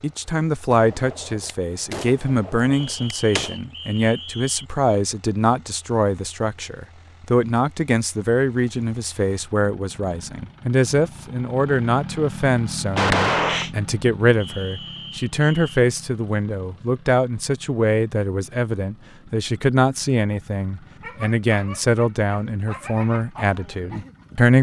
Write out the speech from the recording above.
Each time the fly touched his face, it gave him a burning sensation, and yet, to his surprise, it did not destroy the structure, though it knocked against the very region of his face where it was rising. And as if, in order not to offend Sonia, and to get rid of her, she turned her face to the window, looked out in such a way that it was evident that she could not see anything, and again settled down in her former attitude. Turning